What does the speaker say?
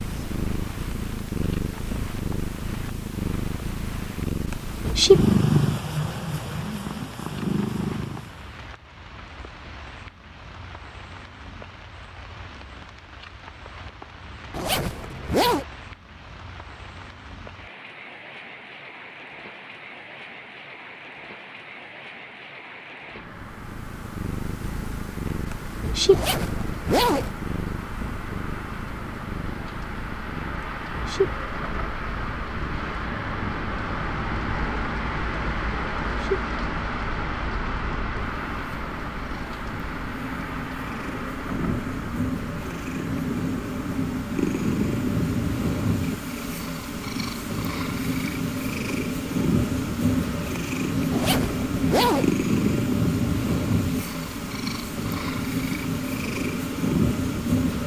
Sheep. Sheep. Sheep.